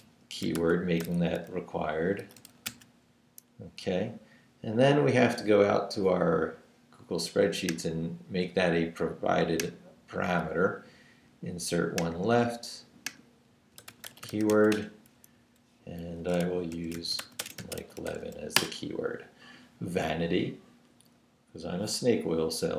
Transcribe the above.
keyword, making that required. Okay, and then we have to go out to our Google Spreadsheets and make that a provided parameter. Insert one left, keyword, and I will use Mike Levin as the keyword. Vanity, because I'm a snake oil salesman.